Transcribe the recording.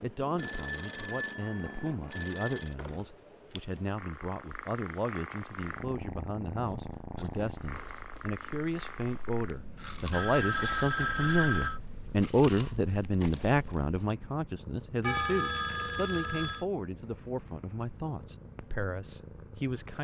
It dawned upon me to what end the puma and the other animals, which had now been brought with other luggage into the enclosure behind the house, were destined, and a curious faint odor that alighted us of something familiar, an odor that had been in the background of my consciousness hitherto, suddenly came forward into the forefront of my thoughts. Paris. He was kind